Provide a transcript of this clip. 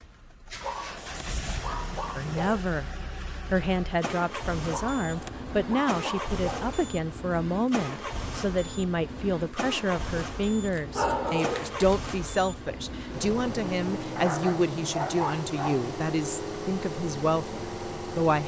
Never. Her hand had dropped from his arm, but now she put it up again for a moment, so that he might feel the pressure of her fingers. Neighbors, don't be selfish. Do unto him as you would he should do unto you. That is, think of his welfare. Though I